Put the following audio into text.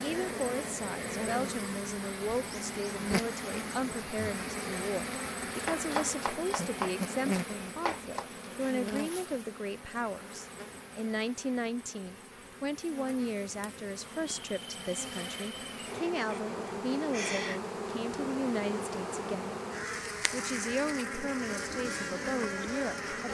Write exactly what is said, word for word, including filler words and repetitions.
Even for its size, Belgium was in a woeful state of military unpreparedness for war, because it was supposed to be exempt from conflict through an agreement of the great powers. In nineteen nineteen, twenty-one years after his first trip to this country, King Albert and Queen Elizabeth came to the United States again, which is the only permanent place of abode in Europe.